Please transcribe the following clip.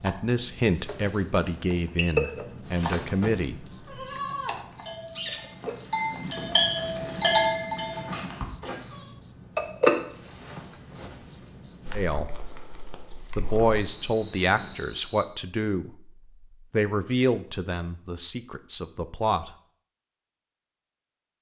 At this hint, everybody gave in, and a committee failed. The boys told the actors what to do. They revealed to them the secrets of the plot.